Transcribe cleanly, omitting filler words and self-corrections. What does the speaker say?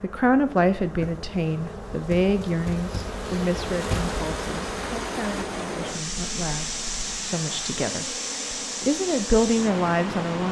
The crown of life had been attained. The vague yearnings, the misread impulses, had found accomplishment at last. So much together. Isn't it building their lives on a